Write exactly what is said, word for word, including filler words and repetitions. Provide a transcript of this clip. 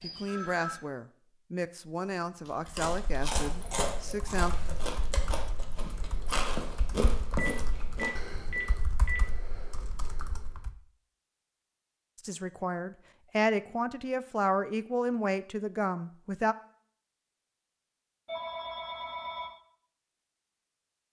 To clean brassware, mix one ounce of oxalic acid, six ounce is required. Add a quantity of flour equal in weight to the gum without